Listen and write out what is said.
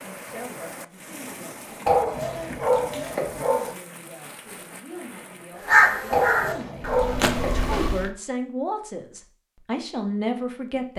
Tall bird sang waltzes. I shall never forget that.